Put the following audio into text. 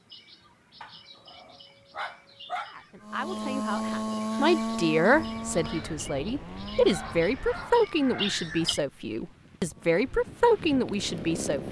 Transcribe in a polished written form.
I will tell you how it happened. My dear, said he to his lady, it is very provoking that we should be so few. It is very provoking that we should be so few.